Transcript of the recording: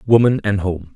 Woman and Home.